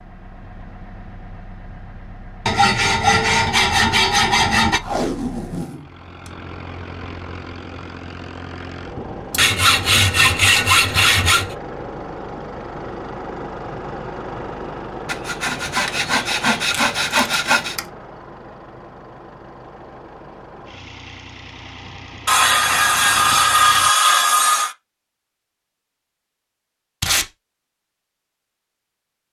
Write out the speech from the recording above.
(no speech)